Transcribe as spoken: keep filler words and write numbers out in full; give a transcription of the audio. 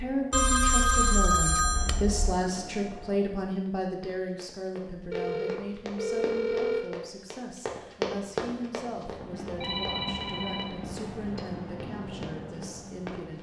Arrogantly trusted no one. This last trick played upon him by the daring Scarlet Pimpernel had made him suddenly doubtful of success, unless he himself was there to watch, direct, and superintend the capture of this impudent